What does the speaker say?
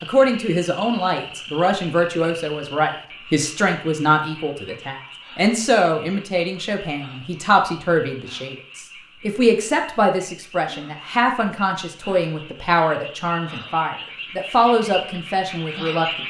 According to his own lights, the Russian virtuoso was right. His strength was not equal to the task. And so, imitating Chopin, he topsy-turvied the shadings. If we accept by this expression that half-unconscious toying with the power that charms and fires, that follows up confession with reluctance,